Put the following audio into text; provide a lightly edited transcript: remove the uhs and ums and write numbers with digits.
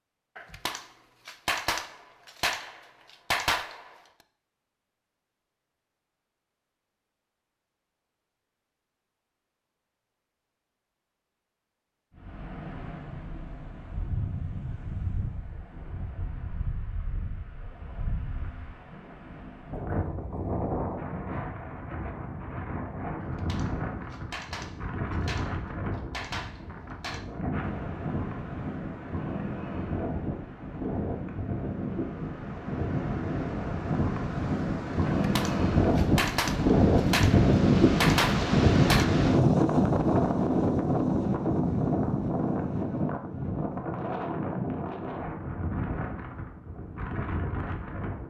(no speech)